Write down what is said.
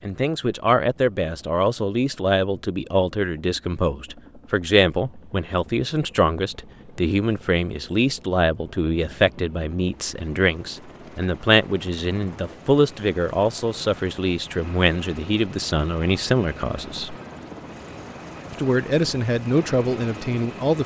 and things which are at their best are also least liable to be altered or discomposed. For example, when healthiest and strongest, the human frame is least liable to be affected by meats and drinks, and the plant which is in the fullest vigor also suffers least from winds or the heat of the sun or any similar causes. Afterward, Edison had no trouble in obtaining all the